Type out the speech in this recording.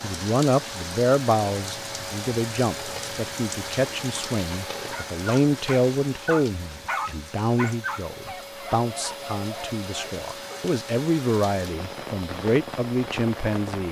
He would run up the bare boughs as eager to jump, expecting to catch and swing, but the lame tail wouldn't hold him, and down he'd go, bounce onto the straw. There was every variety, from the great ugly chimpanzee